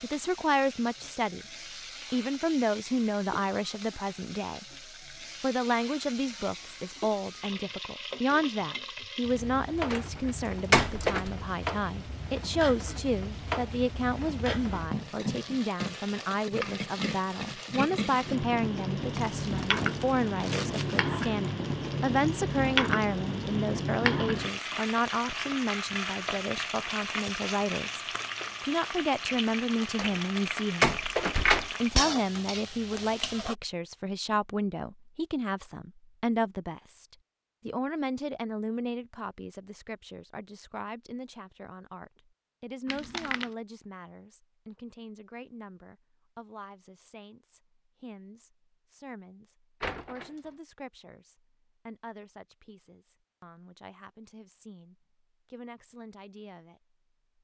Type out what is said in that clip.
This requires much study, even from those who know the Irish of the present day, for the language of these books is old and difficult. Beyond that, he was not in the least concerned about the time of high tide. It shows, too, that the account was written by or taken down from an eyewitness of the battle. One is by comparing them with the testimony of foreign writers of good standing. Events occurring in Ireland in those early ages are not often mentioned by British or continental writers. Do not forget to remember me to him when you see him, and tell him that if he would like some pictures for his shop window, he can have some, and of the best. The ornamented and illuminated copies of the scriptures are described in the chapter on art. It is mostly on religious matters and contains a great number of lives of saints, hymns, sermons, portions of the scriptures, and other such pieces, on which I happen to have seen, give an excellent idea of it.